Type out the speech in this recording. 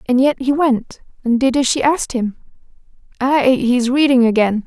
And yet he went and did as she asked him. He's reading again.